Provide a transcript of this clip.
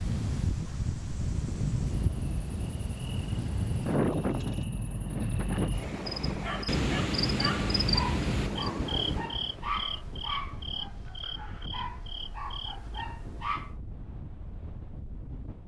(no speech)